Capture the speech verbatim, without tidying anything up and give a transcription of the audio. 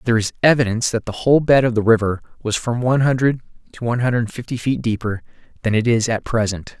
There is evidence that the whole bed of the river was from one hundred to one hundred fifty feet deeper than it is at present.